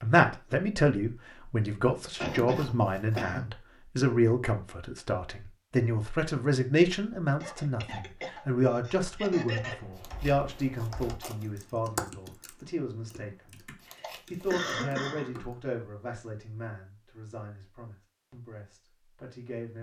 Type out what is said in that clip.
And that, let me tell you, when you've got such a job as mine in hand, is a real comfort at starting. Then your threat of resignation amounts to nothing, and we are just where we were before. The Archdeacon thought he knew his father-in-law, but he was mistaken. He thought that he had already talked over a vacillating man to resign his promise from Brest, but he gave no